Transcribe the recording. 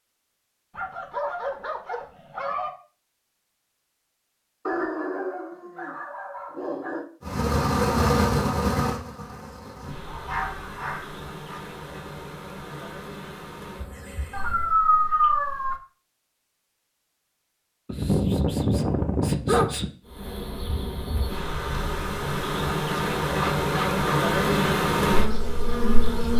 (no speech)